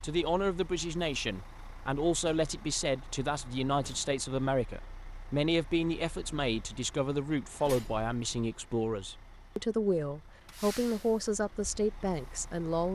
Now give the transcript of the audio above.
to the honour of the British nation, and also let it be said to that of the United States of America, many have been the efforts made to discover the route followed by our missing explorers. To the wheel, helping the horses up the steep banks and long